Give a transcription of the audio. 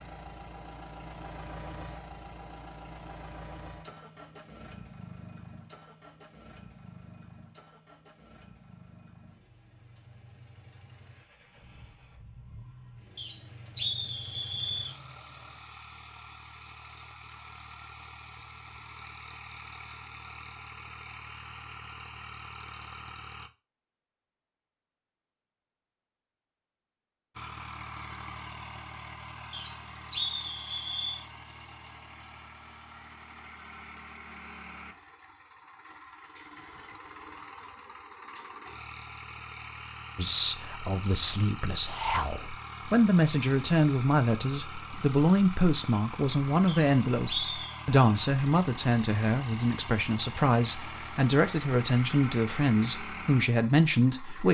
Of the sleepless hell. When the messenger returned with my letters, the Boulogne postmark was on one of their envelopes. The dancer, her mother turned to her with an expression of surprise, and directed her attention to the friends whom she had mentioned, which,